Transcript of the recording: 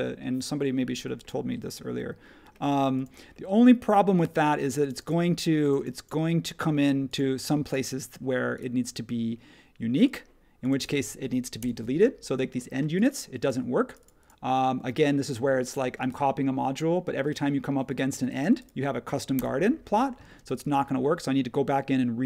and somebody maybe should have told me this earlier. The only problem with that is that it's going to come into some places where it needs to be unique, in which case it needs to be deleted. So like these end units, it doesn't work. Again, this is where it's like I'm copying a module, but every time you come up against an end, you have a custom garden plot. So it's not going to work. So I need to go back in and